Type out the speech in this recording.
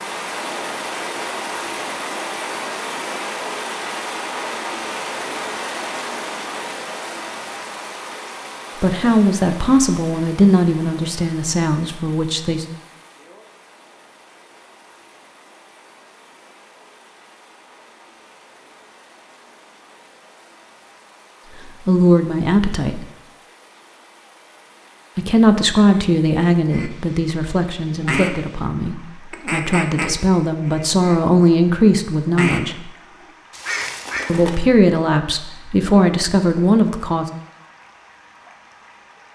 But how was that possible when I did not even understand the sounds for which they... allured my appetite? I cannot describe to you the agony that these reflections inflicted upon me. I tried to dispel them, but sorrow only increased with knowledge. A period elapsed before I discovered one of the causes.